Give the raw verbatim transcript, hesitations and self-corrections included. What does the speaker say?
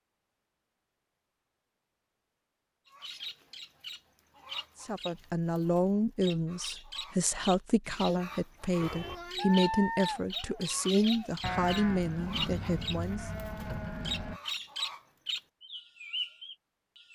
Suffered under long illness, his healthy color had faded. He made an effort to assume the hearty manner that had once